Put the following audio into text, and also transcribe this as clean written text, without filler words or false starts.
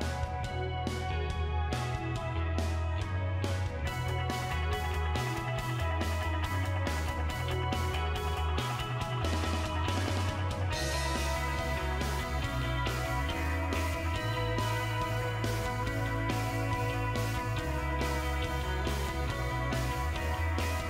(no speech)